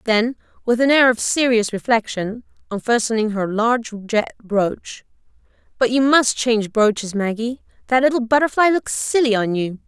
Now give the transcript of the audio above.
Then, with an air of serious reflection, unfastening her large jet brooch. "But you must change brooches, Maggie. That little butterfly looks silly on you."